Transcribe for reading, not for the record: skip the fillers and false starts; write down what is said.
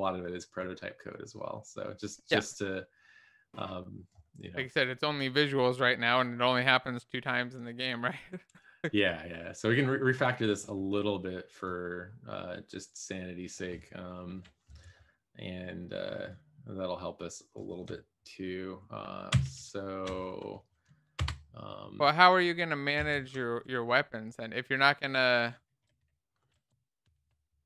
a lot of it is prototype code as well. So just to, like I said, it's only visuals right now, and it only happens 2 times in the game, right? Yeah. So we can refactor this a little bit for just sanity's sake, and that'll help us a little bit too. Well, how are you going to manage your weapons? And if you're not going to